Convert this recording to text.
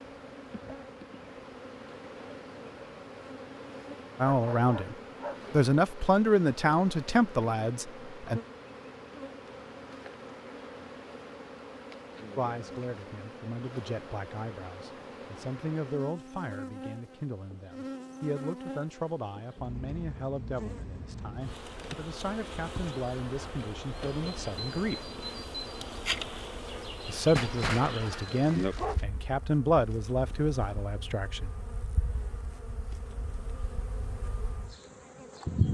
all around him. There's enough plunder in the town to tempt the lads, and eyes glared at him from under the jet-black eyebrows, and something of their old fire began to kindle in them. He had looked with untroubled eye upon many a hell of devilment in his time, but the sight of Captain Blood in this condition filled him with sudden grief. The subject was not raised again, and Captain Blood was left to his idle abstraction.